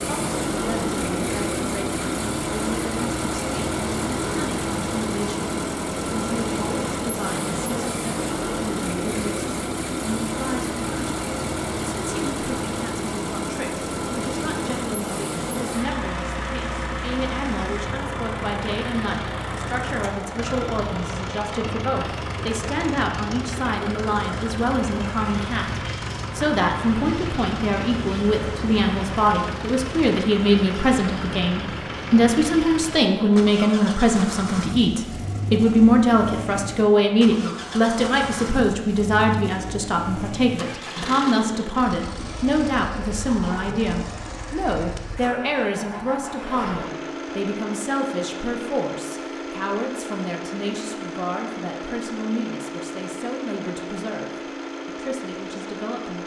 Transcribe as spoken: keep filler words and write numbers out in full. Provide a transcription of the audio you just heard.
Adjusted for both. They stand out on each side in the lion as well as in the common cat, so that from point to point they are equal in width to the animal's body. It was clear that he had made me a present of the game, and as we sometimes think when we make anyone a present of something to eat, it would be more delicate for us to go away immediately, lest it might be supposed we desired to be asked to stop and partake of it. Tom thus departed, no doubt with a similar idea. No, their errors are thrust upon them. They become selfish perforce. Cowards from their tenacious regard for that personal neatness which they so labor to preserve, electricity which is developed in the